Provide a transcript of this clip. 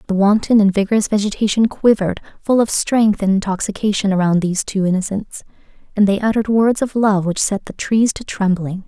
The wanton and vigorous vegetation quivered, full of strength and intoxication around these two innocents, and they uttered words of love which set the trees to trembling.